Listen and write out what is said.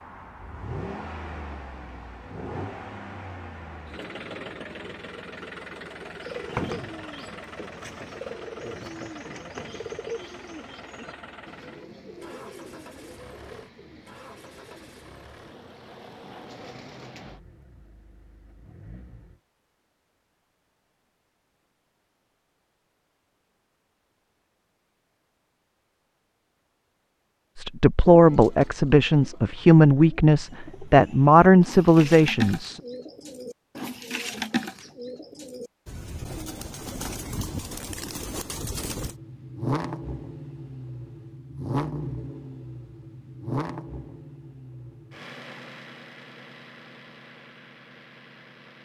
Deplorable exhibitions of human weakness that modern civilizations